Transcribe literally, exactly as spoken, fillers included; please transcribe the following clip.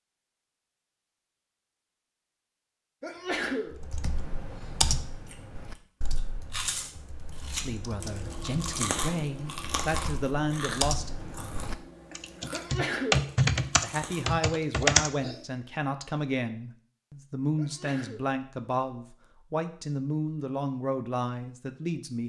Brother, gently pray. That is the land of lost. The happy highways where I went and cannot come again. As the moon stands blank above, white in the moon the long road lies that leads me